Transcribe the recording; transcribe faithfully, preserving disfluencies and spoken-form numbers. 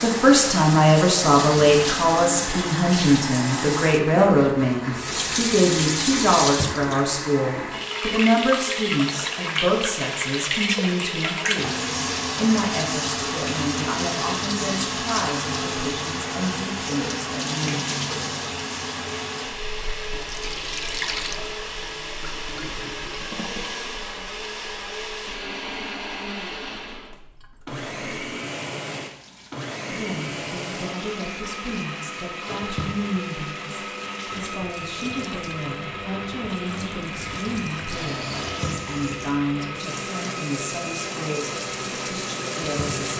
The first time I ever saw the late Collis P. Huntington, the great railroad man, he gave me two dollars for our school, for the number of students of both sexes continued to increase. In my efforts to get money, I have often been surprised at the patience and faithfulness of men. Springs, Dutch Union Banks. As far as she could bear, felt Joanna had been extremely poor, was undefined, kept one from the Sunday schools, was treated ever so